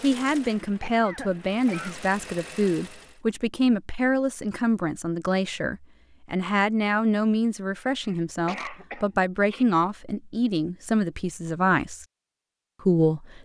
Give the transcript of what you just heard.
He had been compelled to abandon his basket of food, which became a perilous encumbrance on the glacier, and had now no means of refreshing himself but by breaking off and eating some of the pieces of ice. Cool,